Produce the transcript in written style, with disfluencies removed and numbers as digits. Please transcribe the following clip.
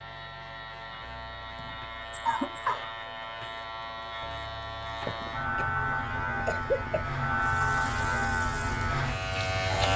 (no speech)